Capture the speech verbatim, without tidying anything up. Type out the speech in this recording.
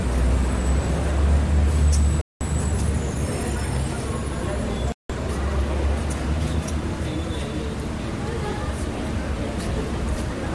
(no speech)